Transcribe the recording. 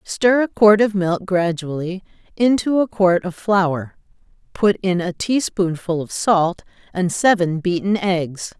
Stir a quart of milk gradually into a quart of flour. Put in a teaspoonful of salt and 7 beaten eggs.